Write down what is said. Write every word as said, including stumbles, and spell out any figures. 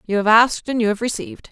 You have asked and you have received.